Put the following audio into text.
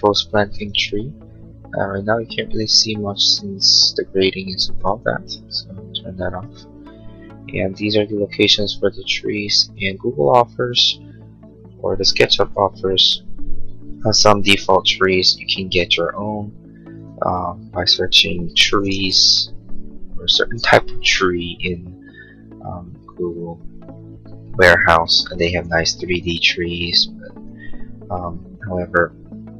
post planting tree. Right now you can't really see much since the grading is above that, so turn that off. And these are the locations for the trees, and Google offers, or the SketchUp offers, some default trees. You can get your own by searching trees or a certain type of tree in Google Warehouse, and they have nice 3D trees. But, however,